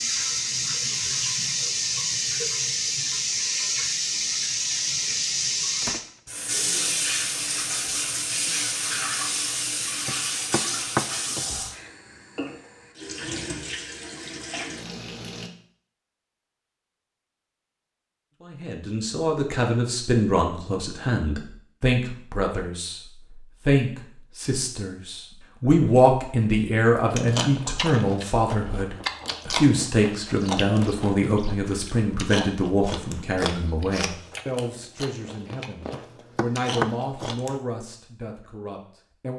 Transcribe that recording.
My head and saw the cabin of Spinbronn close at hand. Think, brothers, think, sisters. We walk in the air of an eternal fatherhood. A few stakes driven down before the opening of the spring prevented the water from carrying them away. Elves' treasures in heaven, where neither moth nor rust doth corrupt, and